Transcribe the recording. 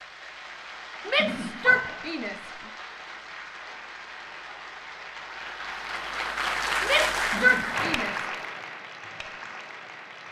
Mr. Penis. Mr. Penis.